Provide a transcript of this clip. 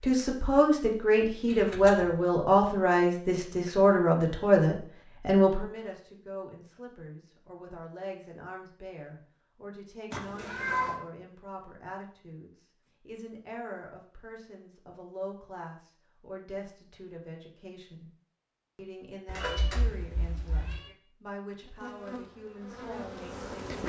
To suppose that great heat of weather will authorize this disorder of the toilet, and will permit us to go in slippers, or with our legs and arms bare, or to take nonchalant or improper attitudes, is an error of persons of a low class or destitute of education, in that inferior intellect, by which power the human soul may claim